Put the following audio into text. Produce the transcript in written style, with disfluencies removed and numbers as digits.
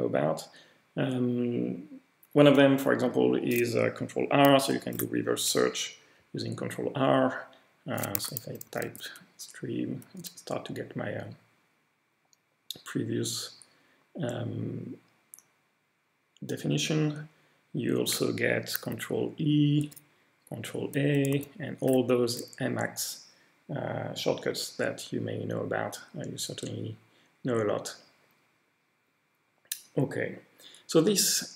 about. One of them, for example, is Control R, so you can do reverse search using Control R. So if I type stream, let's start to get my previous definition. You also get Control E, Control A, and all those Emacs shortcuts that you may know about. You certainly know a lot. Okay, so this